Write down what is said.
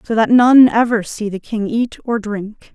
so that none ever see the king eat or drink.